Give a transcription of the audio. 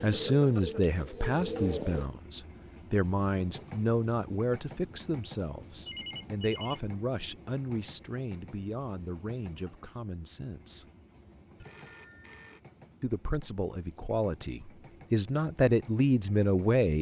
As soon as they have passed these bounds, their minds know not where to fix themselves, and they often rush unrestrained beyond the range of common sense. To the principle of equality is not that it leads men away